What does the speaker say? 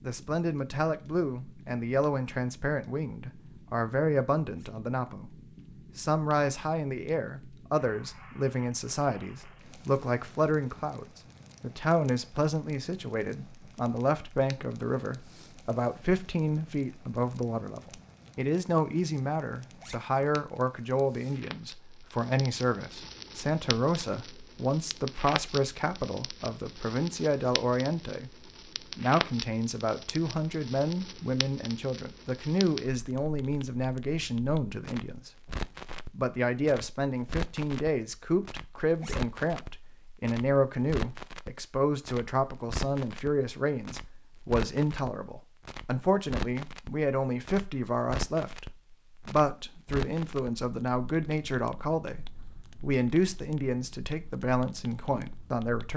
The splendid metallic blue and the yellow and transparent winged are very abundant on the Napo. Some rise high in the air; others, living in societies, look like fluttering clouds. The town is pleasantly situated on the left bank of the river, about 15 feet above the water level. It is no easy matter to hire or cajole the Indians for any service. Santa Rosa, once the prosperous capital of the Provincia del Oriente, now contains about 200 men, women, and children. The canoe is the only means of navigation known to the Indians. But the idea of spending 15 days cooped, cribbed, and cramped in a narrow canoe, exposed to a tropical sun and furious rains, was intolerable. Unfortunately, we had only 50 varas left, but, through the influence of the now good-natured alcalde, we induced the Indians to take the balance in coin on their return.